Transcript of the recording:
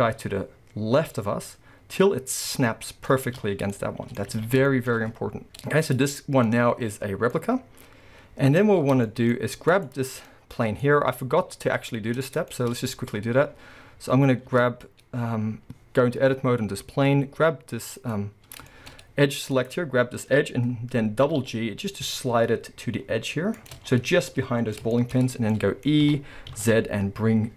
die to the left of us till it snaps perfectly against that one. That's very, very important. Okay, so this one now is a replica. And then what we want to do is grab this plane here. I forgot to actually do this step, so let's just quickly do that. So I'm going to grab, go into edit mode on this plane, grab this edge select here, grab this edge, and then double G just to slide it to the edge here. So just behind those bowling pins, and then go E, Z, and bring